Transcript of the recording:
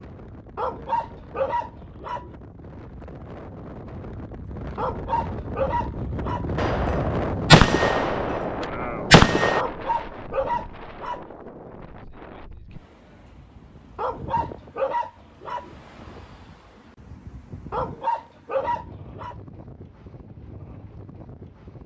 (no speech)